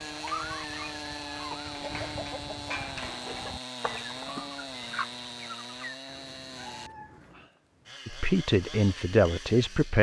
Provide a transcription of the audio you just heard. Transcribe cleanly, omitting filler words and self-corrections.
Repeated infidelities prepare